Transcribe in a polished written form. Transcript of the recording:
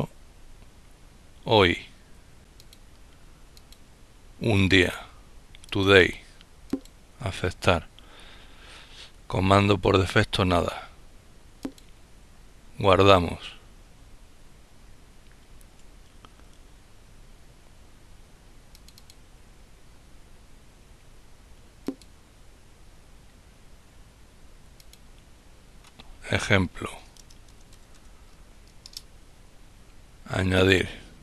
hoy, un día, today, aceptar, comando por defecto nada, guardamos, ejemplo, añadir.